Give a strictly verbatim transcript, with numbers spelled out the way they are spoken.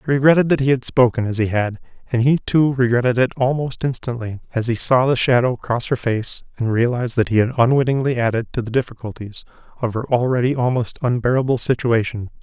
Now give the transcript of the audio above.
regretted that he had spoken as he had, and he too regretted it almost instantly, as he saw the shadow cross her face and realized that he had unwittingly added to the difficulties of her already almost unbearable situation